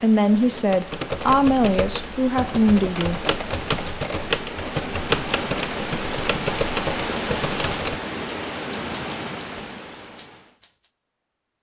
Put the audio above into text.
And then he said, "Ah, Melias, who hath wounded you?"